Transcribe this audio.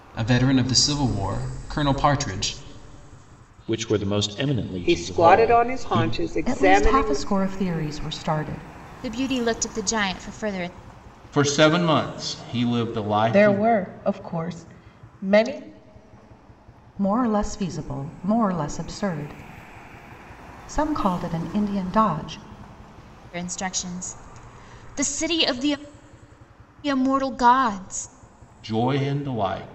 a veteran of the Civil War, Colonel Partridge, which were the most eminent legions. He squatted on his haunches, examining. At least half a score of theories were started. The beauty looked at the giant for further. For 7 months, he lived a life. There were, of course, many. More or less feasible, more or less absurd. Some called it an Indian dodge. Instructions. The city of the immortal gods. Joy and delight